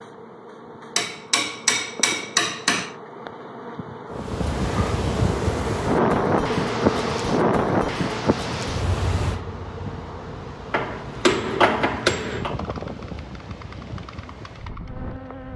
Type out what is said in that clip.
(no speech)